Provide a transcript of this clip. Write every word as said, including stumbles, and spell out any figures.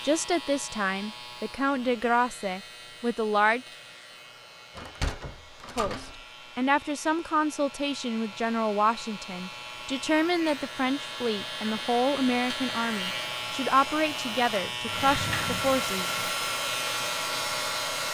Just at this time, the Count de Grasse, with a large host, and after some consultation with General Washington, determined that the French fleet and the whole American army should operate together to crush the forces